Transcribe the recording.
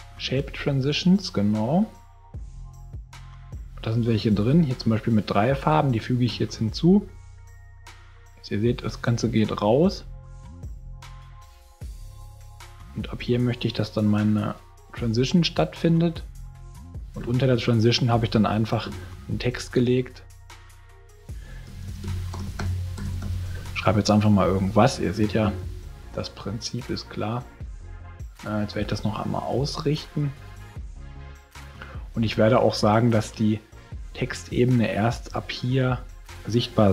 Shape Transitions, genau. Da sind welche drin, hier zum Beispiel mit 3 Farben, die füge ich jetzt hinzu. Ihr seht, das Ganze geht raus. Und ab hier möchte ich, dass dann meine Transition stattfindet. Und unter der Transition habe ich dann einfach einen Text gelegt. Ich schreibe jetzt einfach mal irgendwas. Ihr seht ja, das Prinzip ist klar. Jetzt werde ich das noch einmal ausrichten. Und ich werde auch sagen, dass die Textebene erst ab hier sichtbar